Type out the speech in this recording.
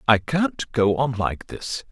I can't go on like this.